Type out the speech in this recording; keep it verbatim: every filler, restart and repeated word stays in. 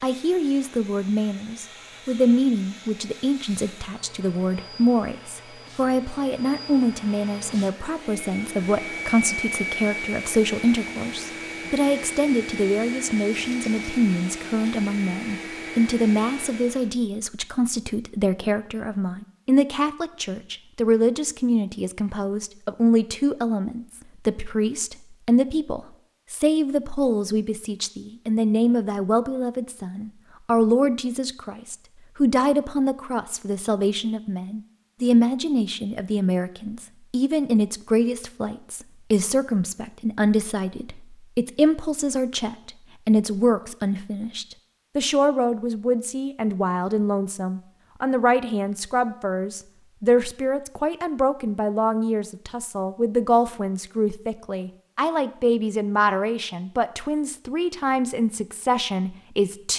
I here use the word manners, with the meaning which the ancients attached to the word mores, for I apply it not only to manners in their proper sense of what constitutes the character of social intercourse, but I extend it to the various notions and opinions current among men, and to the mass of those ideas which constitute their character of mind. In the Catholic Church, the religious community is composed of only two elements, the priest and the people. Save the Poles, we beseech thee, in the name of thy well-beloved Son, our Lord Jesus Christ, who died upon the cross for the salvation of men. The imagination of the Americans, even in its greatest flights, is circumspect and undecided. Its impulses are checked, and its works unfinished. The shore road was woodsy and wild and lonesome. On the right hand, scrub firs, their spirits quite unbroken by long years of tussle with the gulf winds, grew thickly. I like babies in moderation, but twins three times in succession is too